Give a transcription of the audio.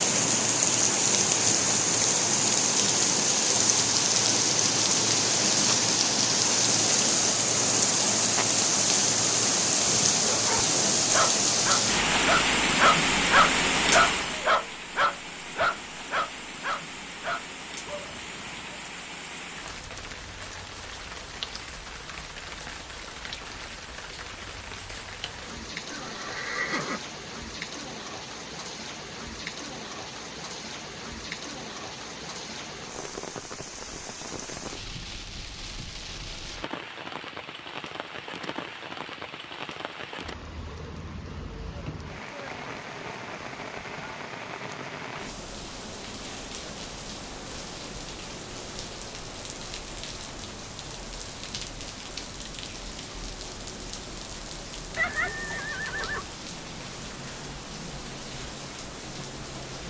(no speech)